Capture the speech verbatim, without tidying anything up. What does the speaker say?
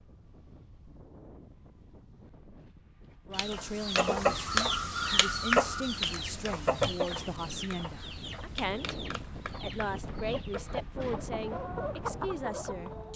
Bridle trailing a Marmot's feet, he was instinctively straying towards the hacienda. I can't. At last, Grey Goose stepped forward saying, "Excuse us, sir.